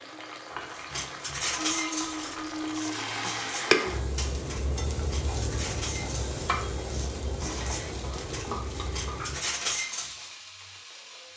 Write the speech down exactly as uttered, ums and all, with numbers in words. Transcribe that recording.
(no speech)